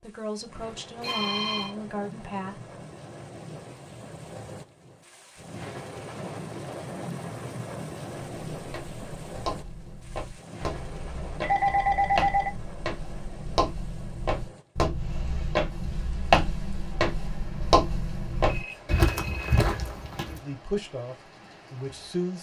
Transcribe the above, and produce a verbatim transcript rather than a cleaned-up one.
The girls approached in a line along the garden path. Pushed off, which soothes